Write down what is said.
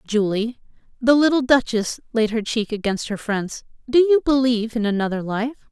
Julie, the little Duchess laid her cheek against her friend's, do you believe in another life?